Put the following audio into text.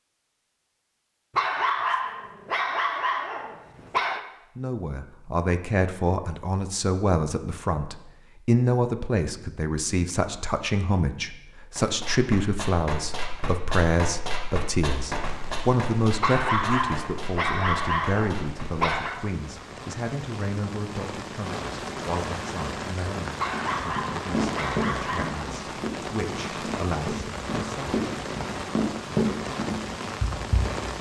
Nowhere are they cared for and honored so well as at the front. In no other place could they receive such touching homage, such tribute of flowers, of prayers, of tears. One of the most dreadful duties that falls almost invariably to the lot of queens is having to reign over adopted countries while outside in their own, which, alas, is such.